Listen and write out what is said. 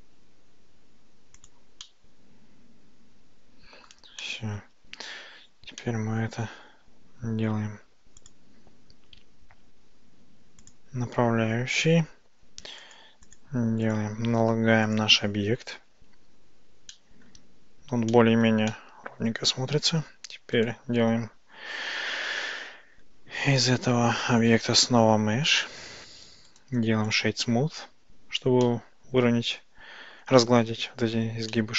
Все. Теперь мы это делаем направляющий. Налагаем наш объект. Он более-менее ровненько смотрится. Теперь делаем из этого объекта снова mesh. Делаем shade smooth, чтобы выровнять, разгладить вот эти изгибы